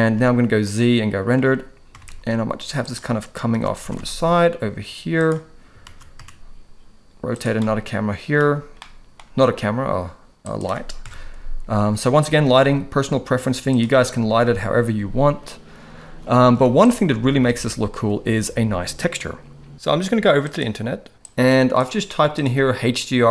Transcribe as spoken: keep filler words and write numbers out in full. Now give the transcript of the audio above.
And now I'm going to go Z and go rendered. And I might just have this kind of coming off from the side over here. Rotate another camera here. Not a camera, a, a light. Um, so once again, lighting, personal preference thing. You guys can light it however you want. Um, but one thing that really makes this look cool is a nice texture. So I'm just going to go over to the internet. And I've just typed in here H D R